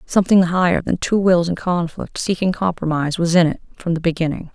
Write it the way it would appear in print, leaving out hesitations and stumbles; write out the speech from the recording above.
Something higher than two wills in conflict, seeking compromise, was in it from the beginning.